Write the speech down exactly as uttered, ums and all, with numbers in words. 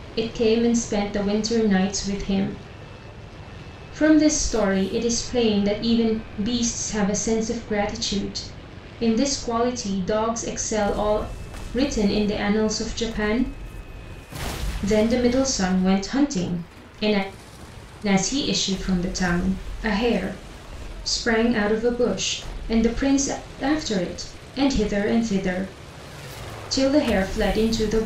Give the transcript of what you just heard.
it came and spent the winter nights with him. From this story, it is plain that even beasts have a sense of gratitude. In this quality, dogs excel all written in the annals of Japan. Then the middle son went hunting, and as he issued from the town, a hare sprang out of a bush, and the prince after it, and hither and thither, till the hare fled into the